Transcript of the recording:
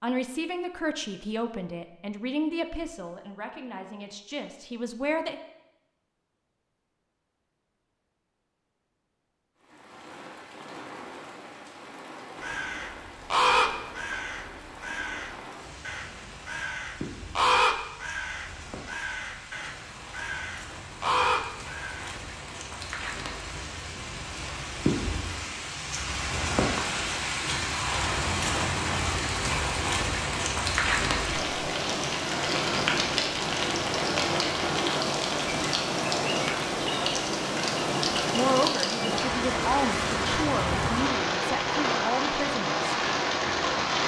On receiving the kerchief, he opened it, and reading the epistle and recognizing its gist, he was aware that...